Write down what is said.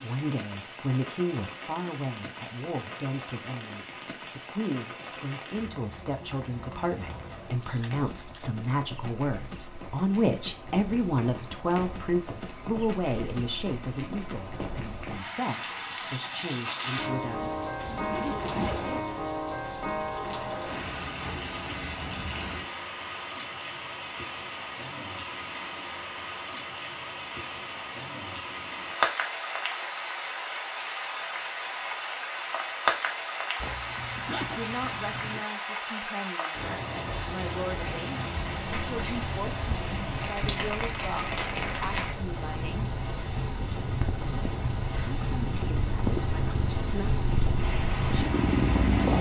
One day, when the king was far away at war against his enemies, the queen went into her stepchildren's apartments and pronounced some magical words, on which every one of the 12 princes flew away in the shape of an eagle, and the princess was changed into a dove. I did not recognize this companion, my lord of angels, until he fortunately, by the will of God, asked me my name. How come the inside of my conscience melted?